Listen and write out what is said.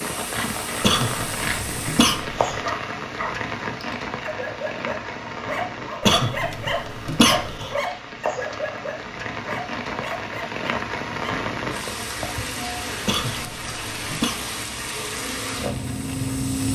(no speech)